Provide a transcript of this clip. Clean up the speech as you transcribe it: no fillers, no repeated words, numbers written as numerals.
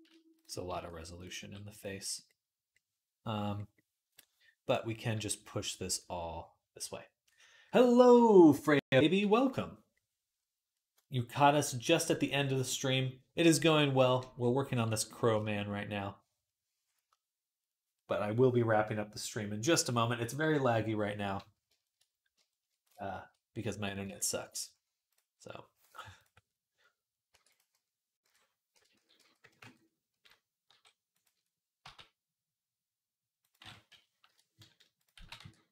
It's a lot of resolution in the face. But we can just push this all this way. Hello, Freya baby, welcome. You caught us just at the end of the stream. It is going well. We're working on this crow man right now. But I will be wrapping up the stream in just a moment. It's very laggy right now because my internet sucks. So.